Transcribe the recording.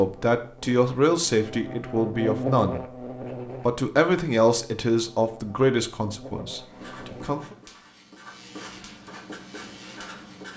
that to your real safety it will be of none, but to everything else it is of the greatest consequence. To comfort